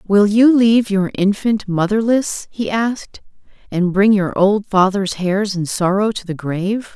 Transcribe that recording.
"Will you leave your infant motherless," he asked, "and bring your old father's hairs in sorrow to the grave?"